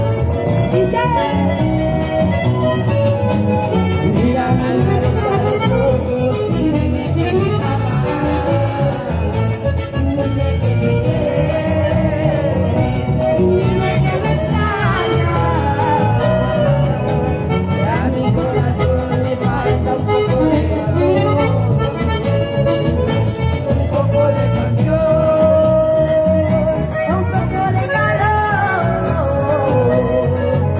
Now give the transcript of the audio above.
(no speech)